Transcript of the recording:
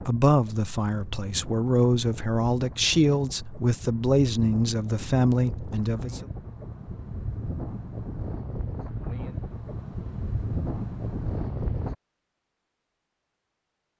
Above the fireplace were rows of heraldic shields with the blazonings of the family and of its